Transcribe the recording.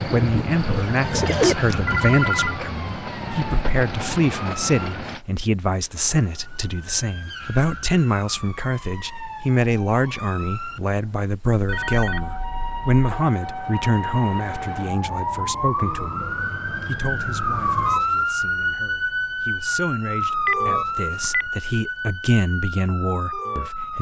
When the Emperor Maximus heard that the Vandals were coming, he prepared to flee from the city, and he advised the Senate to do the same. About 10 miles from Carthage, he met a large army led by the brother of Gelimer. When Muhammad returned home after the angel had first spoken to him, he told his wife what he had seen and heard. He was so enraged at this that he again began war, and